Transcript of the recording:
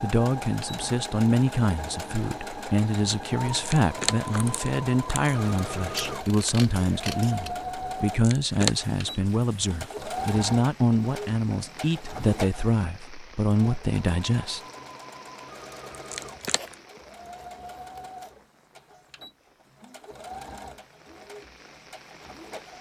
The dog can subsist on many kinds of food, and it is a curious fact that when fed entirely on flesh, it will sometimes get lean, because, as has been well observed, it is not on what animals eat that they thrive, but on what they digest.